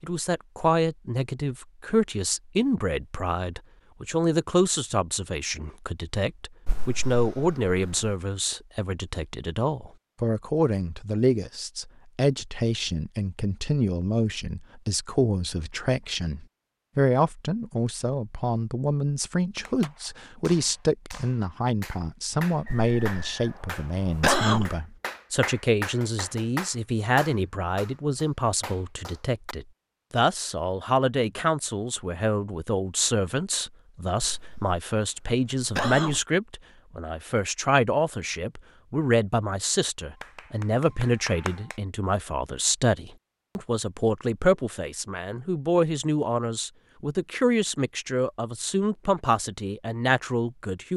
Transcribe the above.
It was that quiet, negative, courteous, inbred pride which only the closest observation could detect, which no ordinary observers ever detected at all. For according to the legists, agitation and continual motion is cause of attraction. Very often, also, upon the women's French hoods would he stick in the hind parts, somewhat made in the shape of a man's member. Such occasions as these, if he had any pride, it was impossible to detect it. Thus, all holiday councils were held with old servants. Thus, my first pages of manuscript, when I first tried authorship, were read by my sister, and never penetrated into my father's study. It was a portly, purple-faced man who bore his new honours with a curious mixture of assumed pomposity and natural good humour.